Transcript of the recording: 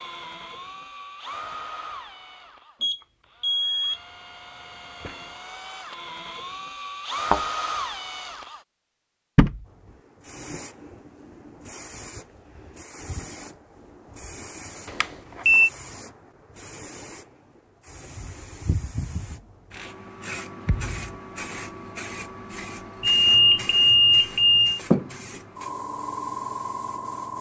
(no speech)